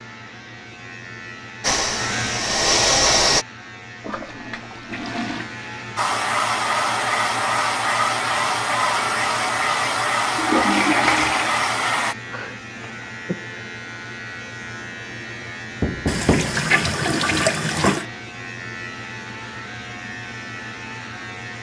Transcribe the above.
(no speech)